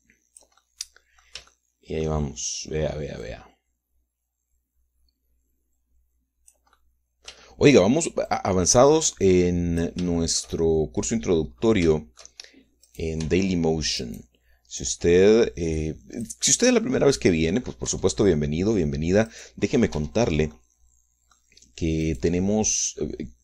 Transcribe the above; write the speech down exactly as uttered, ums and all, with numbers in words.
Y ahí vamos. Vea, vea, vea. Oiga, vamos avanzados en nuestro curso introductorio en Dailymotion. Si usted, eh, si usted es la primera vez que viene, pues por supuesto bienvenido, bienvenida. Déjeme contarle que tenemos,